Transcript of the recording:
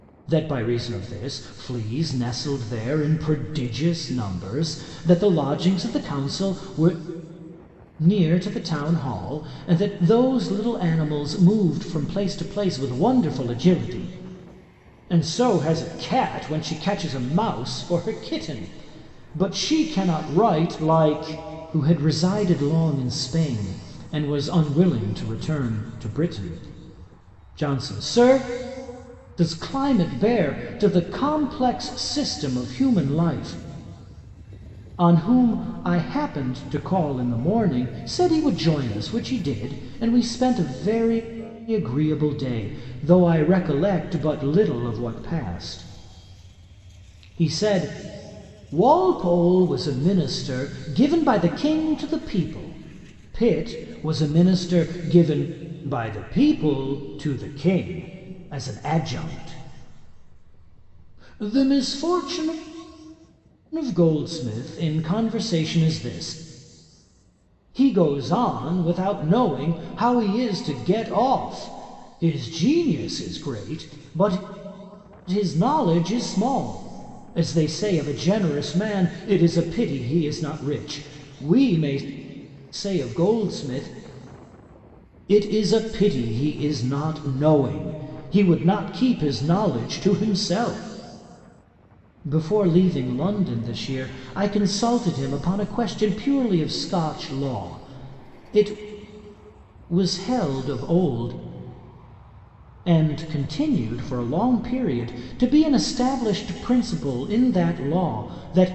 that by reason of this, fleas nestled there in prodigious numbers, that the lodgings of the council were near to the town hall, and that those little animals moved from place to place with wonderful agility. And so has a cat when she catches a mouse for her kitten. But she cannot write like who had resided long in Spain, and was unwilling to return to Britain. Johnson. Sir, does climate bear to the complex system of human life? On whom I happened to call in the morning, said he would join us, which he did, and we spent a very agreeable day, though I recollect but little of what passed. He said, Walpole was a minister given by the king to the people. Pitt was a minister given by the people to the king as an adjunct. The misfortune of Goldsmith in conversation is this: he goes on without knowing how he is to get off. His genius is great, but his knowledge is small. As they say of a generous man, it is a pity he is not rich. We may say of Goldsmith, it is a pity he is not knowing. He would not keep his knowledge to himself. Before leaving London this year, I consulted him upon a question purely of Scotch law. It was held of old, and continued for a long period, to be an established principle in that law, that